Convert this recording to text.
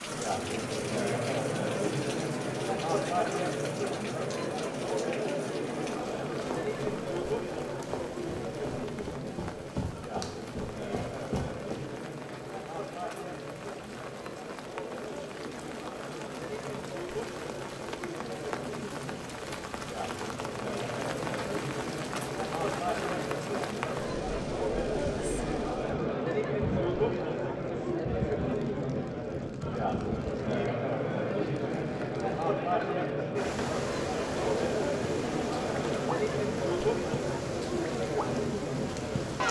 (no speech)